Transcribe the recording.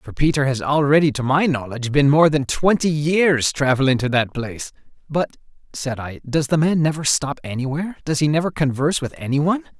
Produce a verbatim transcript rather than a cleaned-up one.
for Peter has already, to my knowledge, been more than twenty years travelling to that place. But, said I, does the man never stop anywhere? Does he never converse with anyone?